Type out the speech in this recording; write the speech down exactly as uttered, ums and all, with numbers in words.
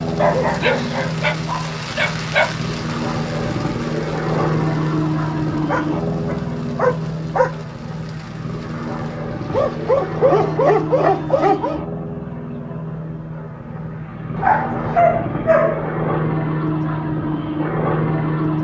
(no speech)